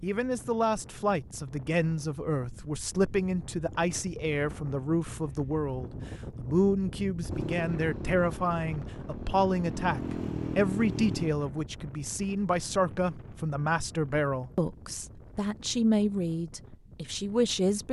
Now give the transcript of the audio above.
Even as the last flights of the Gens of Earth were slipping into the icy air from the roof of the world, the moon cubes began their terrifying, appalling attack, every detail of which could be seen by Sarka from the Master Barrel. Books that she may read, if she wishes,